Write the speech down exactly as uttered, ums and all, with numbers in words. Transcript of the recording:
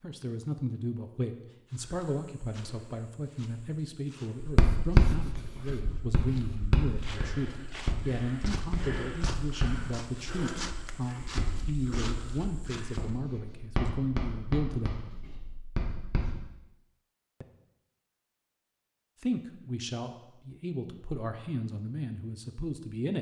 First, there was nothing to do but wait, and Spargo occupied himself by reflecting that every spadeful of earth thrown out of the grave was bringing him nearer to the truth. He had an unconquerable intuition that the truth, on any rate one phase of the Margaret case, was going to be revealed to them. I think we shall be able to put our hands on the man who is supposed to be in it.